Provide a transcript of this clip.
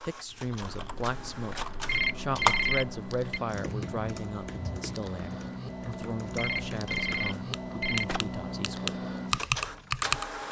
Thick streamers of black smoke, shot with threads of red fire, were driving up into the still air, and throwing dark shadows upon the green treetops eastward.